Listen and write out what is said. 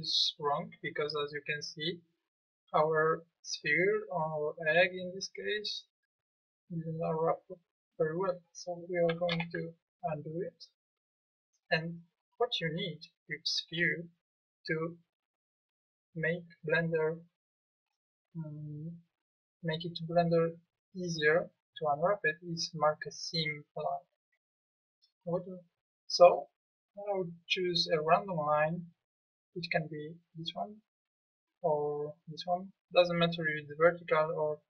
is wrong, because as you can see, our sphere, or egg in this case, is not wrapped up very well. So we are going to undo it. And what you need with sphere to make Blender easier to unwrap it is mark a seam line. So I would choose a random line, which can be this one or this one. Doesn't matter if it's vertical or